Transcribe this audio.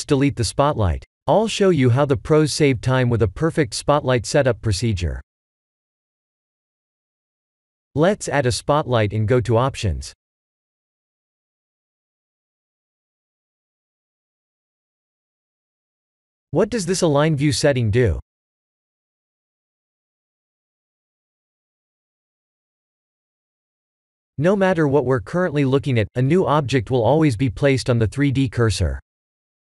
Delete the spotlight. I'll show you how the pros save time with a perfect spotlight setup procedure. Let's add a spotlight and go to Options. What does this Align View setting do? No matter what we're currently looking at, a new object will always be placed on the 3D cursor.